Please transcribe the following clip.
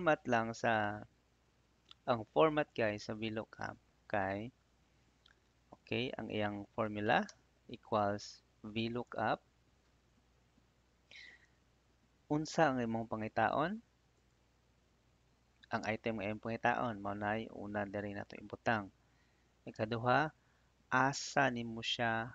format lang sa ang format guys sa VLOOKUP kay okay, ang iyang formula equals VLOOKUP. Unsa ang imong pangitaon? Ang item nga imong pangitaon mao nay una diri nato ibutang. Ikaduha, asa nimo siya